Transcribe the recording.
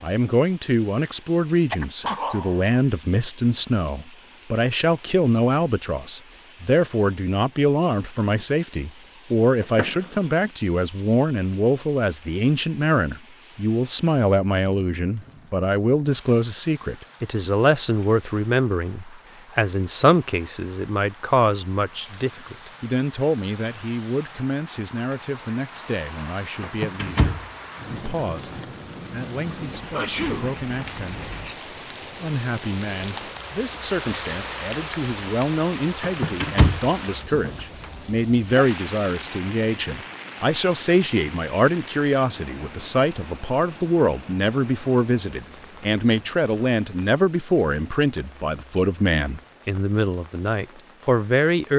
I am going to unexplored regions, through the land of mist and snow, but I shall kill no albatross. Therefore do not be alarmed for my safety, or if I should come back to you as worn and woeful as the Ancient Mariner, you will smile at my illusion, but I will disclose a secret. It is a lesson worth remembering, as in some cases it might cause much difficulty. He then told me that he would commence his narrative the next day when I should be at leisure. He paused. At length he spoke in broken accents. Unhappy man, this circumstance, added to his well-known integrity and dauntless courage, made me very desirous to engage him. I shall satiate my ardent curiosity with the sight of a part of the world never before visited, and may tread a land never before imprinted by the foot of man. In the middle of the night, for very